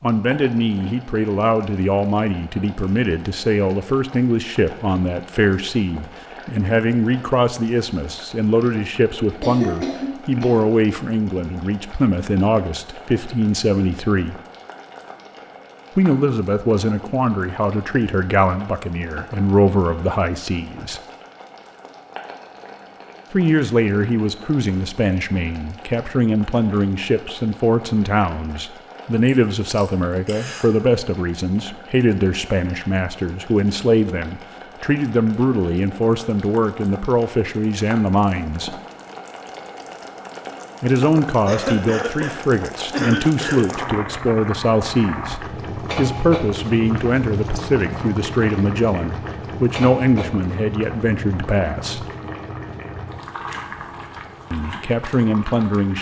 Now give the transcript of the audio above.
On bended knee, he prayed aloud to the Almighty to be permitted to sail the first English ship on that fair sea, and having recrossed the isthmus and loaded his ships with plunder, he bore away for England and reached Plymouth in August 1573. Queen Elizabeth was in a quandary how to treat her gallant buccaneer and rover of the high seas. 3 years later, he was cruising the Spanish Main, capturing and plundering ships and forts and towns. The natives of South America, for the best of reasons, hated their Spanish masters who enslaved them, treated them brutally, and forced them to work in the pearl fisheries and the mines. At his own cost, he built 3 frigates and 2 sloops to explore the South Seas, his purpose being to enter the Pacific through the Strait of Magellan, which no Englishman had yet ventured to pass. Capturing and plundering